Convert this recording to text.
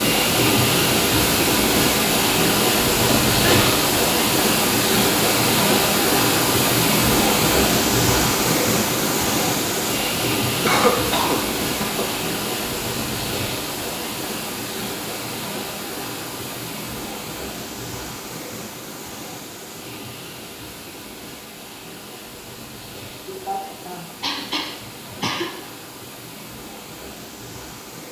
(no speech)